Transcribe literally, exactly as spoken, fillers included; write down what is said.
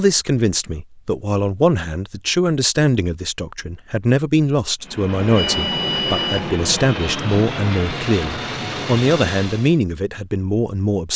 This convinced me that while on one hand the true understanding of this doctrine had never been lost to a minority, but had been established more and more clearly, on the other hand the meaning of it had been more and more obscure.